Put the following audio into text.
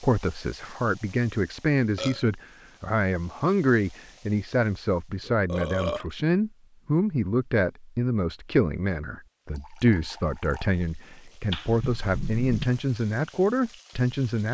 Porthos's heart began to expand as he said, "I am hungry," and he sat himself beside Madame Truchen, whom he looked at in the most killing manner. "The deuce!" thought D'Artagnan. "Can Porthos have any intentions in that quarter?"